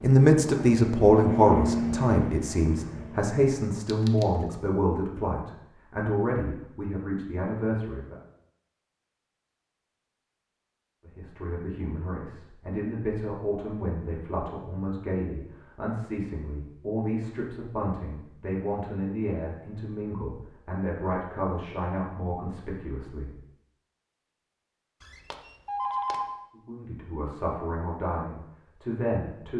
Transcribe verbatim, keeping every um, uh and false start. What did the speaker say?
In the midst of these appalling horrors, time, it seems, has hastened still more on its bewildered flight, and already we have reached the anniversary of that. The history of the human race, and in the bitter autumn wind they flutter almost gaily, unceasingly, all these strips of bunting, they wanton in the air, intermingle, and their bright colours shine out more conspicuously. The wounded who are suffering or dying, to them, to